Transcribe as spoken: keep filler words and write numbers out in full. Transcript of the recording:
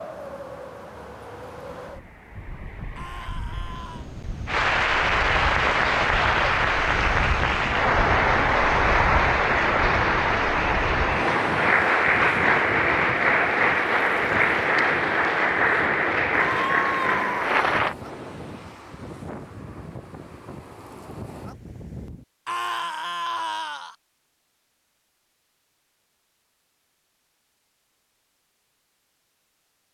(no speech)